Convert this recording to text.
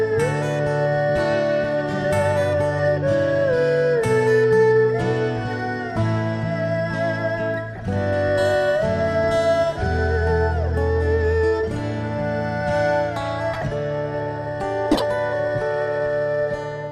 (no speech)